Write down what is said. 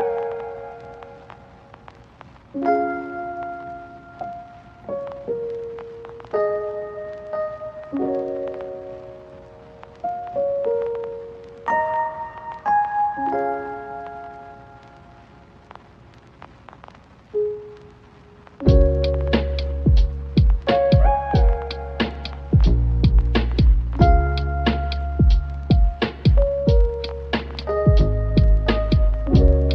(no speech)